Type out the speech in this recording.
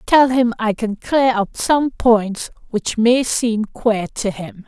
Tell him I can clear up some points which may seem queer to him.